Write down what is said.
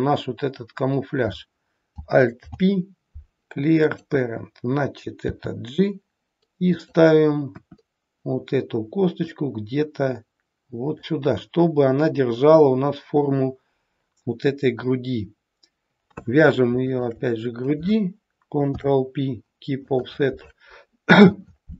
у нас вот этот камуфляж Alt-P, Clear Parent. Значит, это G. И ставим вот эту косточку где-то вот сюда, чтобы она держала у нас форму вот этой груди. Вяжем ее опять же к груди. Ctrl-P, Keep Offset.